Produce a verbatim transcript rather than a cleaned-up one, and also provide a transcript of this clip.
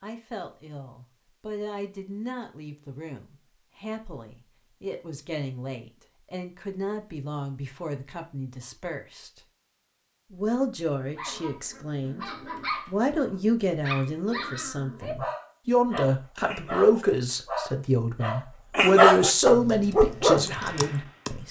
I felt ill, but I did not leave the room. Happily, it was getting late, and could not be long before the company dispersed. "Well, George," she exclaimed, "why don't you get out and look for something?" "Yonder, at the broker's," said the old man, "where there are so many pictures hanging."